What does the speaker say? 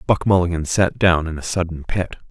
Buck Mulligan sat down in a sudden pit.